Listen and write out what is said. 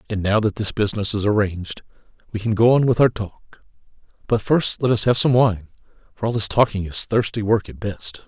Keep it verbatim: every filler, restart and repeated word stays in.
And now that this business is arranged, we can go on with our talk. But first let us have some wine, for all this talking is thirsty work at best.